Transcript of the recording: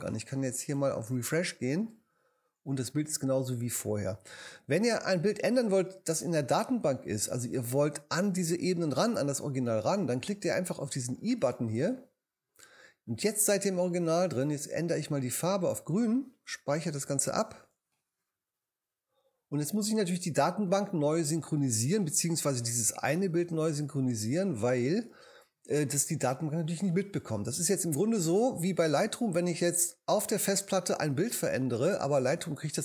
an. Ich kann jetzt hier mal auf Refresh gehen und das Bild ist genauso wie vorher. Wenn ihr ein Bild ändern wollt, das in der Datenbank ist, also ihr wollt an diese Ebenen ran, an das Original ran, dann klickt ihr einfach auf diesen i-Button hier. Und jetzt seid ihr im Original drin. Jetzt ändere ich mal die Farbe auf grün, speichere das Ganze ab. Und jetzt muss ich natürlich die Datenbank neu synchronisieren, beziehungsweise dieses eine Bild neu synchronisieren, weil das die Datenbank natürlich nicht mitbekommt. Das ist jetzt im Grunde so wie bei Lightroom, wenn ich jetzt auf der Festplatte ein Bild verändere, aber Lightroom kriegt das